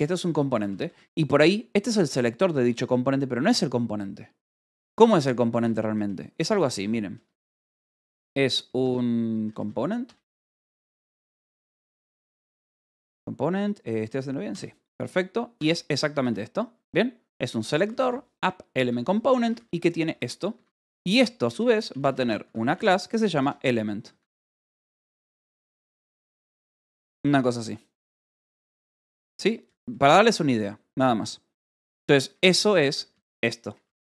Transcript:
que esto es un componente. Y por ahí, este es el selector de dicho componente, pero no es el componente. ¿Cómo es el componente realmente? Es algo así, miren. Es un component. ¿Estoy haciendo bien? Sí. Perfecto. Y es exactamente esto. ¿Bien? Es un selector, app element component, y que tiene esto. Y esto, a su vez, va a tener una clase que se llama element. Una cosa así. ¿Sí? Para darles una idea, nada más. Entonces, eso es esto.